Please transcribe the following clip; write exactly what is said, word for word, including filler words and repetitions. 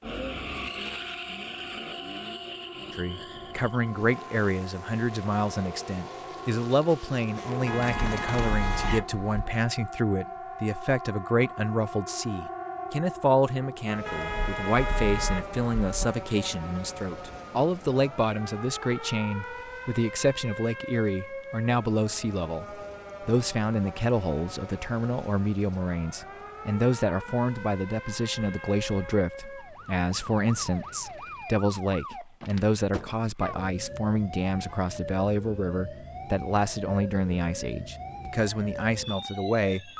Covering great areas of hundreds of miles in extent, is a level plain only lacking the coloring to give to one passing through it the effect of a great unruffled sea. Kenneth followed him mechanically, with a white face and a feeling of suffocation in his throat. All of the lake bottoms of this great chain, with the exception of Lake Erie, are now below sea level. Those found in the kettle holes of the terminal or medial moraines, and those that are formed by the deposition of the glacial drift, as, for instance, Devil's Lake, and those that are caused by ice forming dams across the valley of a river that lasted only during the Ice Age, because when the ice melted away,